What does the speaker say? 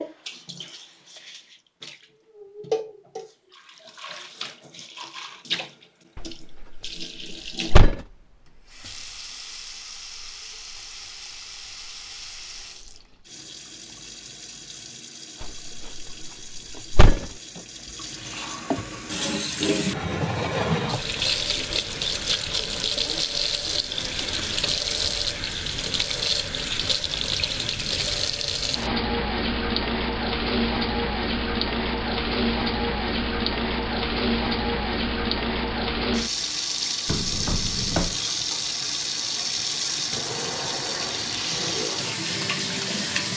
(no speech)